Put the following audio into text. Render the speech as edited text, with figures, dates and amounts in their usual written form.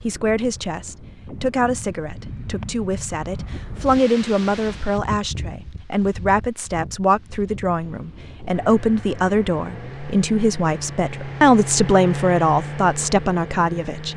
He squared his chest, took out a cigarette, took 2 whiffs at it, flung it into a mother-of-pearl ashtray, and with rapid steps walked through the drawing room and opened the other door into his wife's bedroom. Now that's to blame for it all, thought Stepan Arkadyevitch.